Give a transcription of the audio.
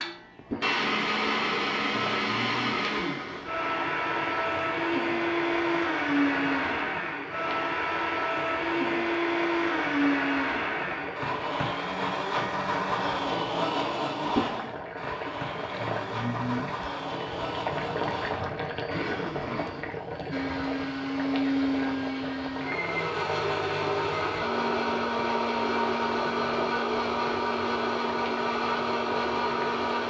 (no speech)